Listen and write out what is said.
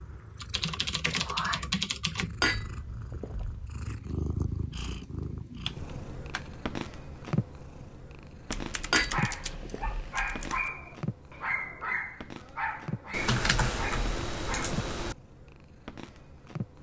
(no speech)